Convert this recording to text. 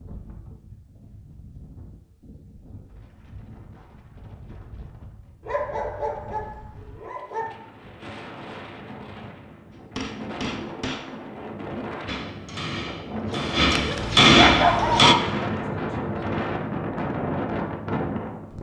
(no speech)